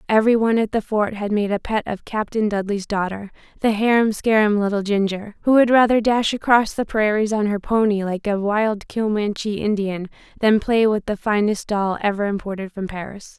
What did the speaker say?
Everyone at the fort had made a pet of Captain Dudley's daughter, the harum-scarum little Ginger, who would rather dash across the prairies on her pony like a wild Comanche Indian than play with the finest doll ever imported from Paris.